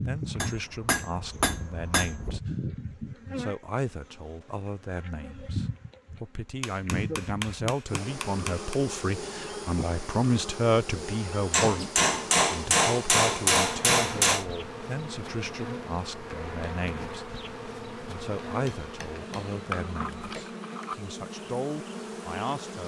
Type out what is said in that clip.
Then Sir Tristram asked them their names. So either told other their names. For pity I made the damosel to leap on her palfrey, and I promised her to be her warrant, and to help her to return her all. Then Sir Tristram asked them their names. And so either told other their names. In such dole I asked her